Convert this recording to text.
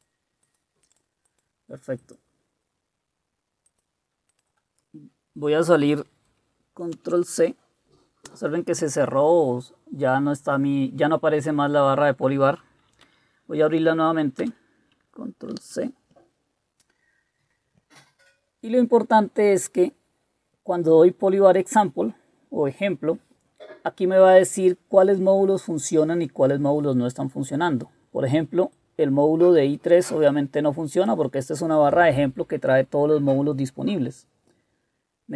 Perfecto. Voy a salir control C. Observen que se cerró, ya no aparece más la barra de Polybar. Voy a abrirla nuevamente, control C. Y lo importante es que cuando doy Polybar example o ejemplo, aquí me va a decir cuáles módulos funcionan y cuáles módulos no están funcionando. Por ejemplo, el módulo de I3 obviamente no funciona porque esta es una barra de ejemplo que trae todos los módulos disponibles.